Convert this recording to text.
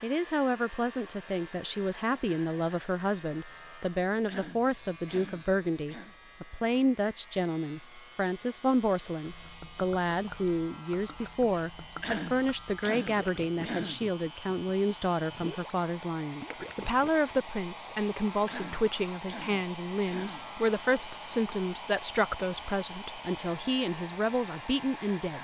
It is, however, pleasant to think that she was happy in the love of her husband, the Baron of the Forests of the Duke of Burgundy, a plain Dutch gentleman, Francis von Borselen, the lad who, years before, had furnished the grey gabardine that had shielded Count William's daughter from her father's lions. The pallor of the prince and the convulsive twitching of his hands and limbs were the first symptoms that struck those present. Until he and his rebels are beaten and dead,